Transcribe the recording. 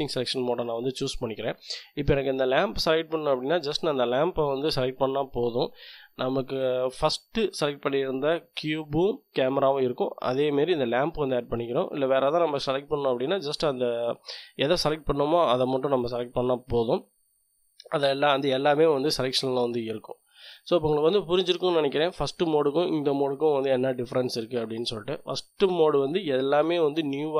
Selection மோடை நான் வந்து சூஸ் பண்ணிக்கிறேன். இப்போ எனக்கு இந்த லேம்ப் செலக்ட் பண்ணணும் அப்படின்னா ஜஸ்ட் நான் அந்த லேம்பை வந்து செலக்ட் பண்ணால் போதும். நமக்கு ஃபஸ்ட்டு செலக்ட் பண்ணியிருந்த க்யூபும் கேமராவும் இருக்கும், அதேமாரி இந்த லேம்ப் வந்து ஆட் பண்ணிக்கிறோம். இல்லை வேறு எதாவது நம்ம செலக்ட் பண்ணோம் அப்படின்னா ஜஸ்ட் அந்த எதை செலக்ட் பண்ணோமோ அதை மட்டும் நம்ம செலக்ட் பண்ணால் போதும். அதெல்லாம் வந்து எல்லாமே வந்து செலெக்ஷனில் வந்து இருக்கும். ஸோ இப்போ உங்களுக்கு வந்து புரிஞ்சிருக்கும்னு நினைக்கிறேன் ஃபஸ்ட்டு மோடுக்கும் இந்த மோடுக்கும் வந்து என்ன டிஃப்ரென்ஸ் இருக்குது அப்படின்னு சொல்லிட்டு. ஃபஸ்ட்டு மோடு வந்து எல்லாமே வந்து நியூவாக